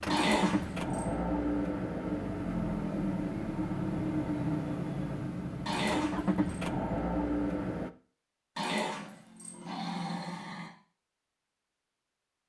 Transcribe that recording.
(no speech)